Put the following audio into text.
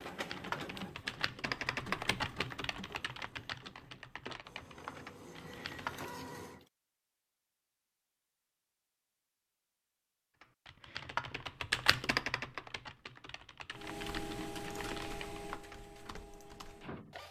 (no speech)